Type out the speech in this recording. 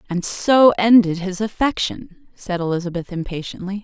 "And so ended his affection," said Elizabeth impatiently.